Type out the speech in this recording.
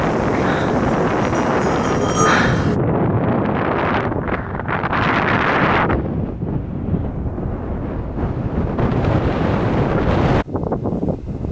(no speech)